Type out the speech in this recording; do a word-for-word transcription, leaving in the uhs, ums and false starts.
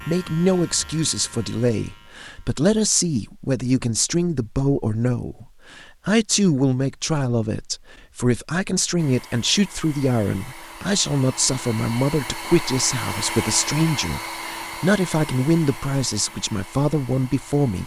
Make no excuses for delay, but let us see whether you can string the bow or no. I too will make trial of it, for if I can string it and shoot through the iron, I shall not suffer my mother to quit this house with a stranger, not if I can win the prizes which my father won before me.